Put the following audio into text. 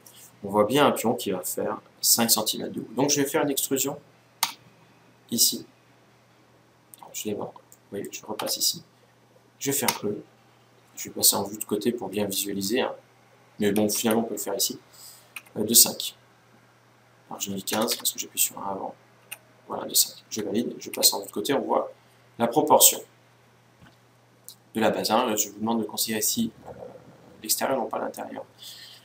On voit bien un pion qui va faire 5 cm de haut. Donc je vais faire une extrusion ici. Alors, je démarre. Oui, je repasse ici. Je vais faire E. Je vais passer en vue de côté pour bien visualiser. Hein. Mais bon, finalement, on peut le faire ici. De 5. Alors j'ai mis 15 parce que j'appuie sur un avant. Voilà, de 5. Je valide. Je passe en vue de côté. On voit la proportion de la base. Hein. Je vous demande de considérer ici l'extérieur, non pas l'intérieur.